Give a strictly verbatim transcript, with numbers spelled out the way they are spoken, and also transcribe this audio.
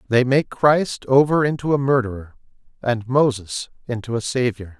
They make Christ over into a murderer, and Moses into a savior.